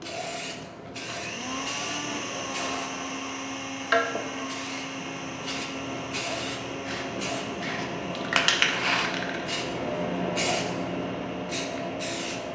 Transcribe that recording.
(no speech)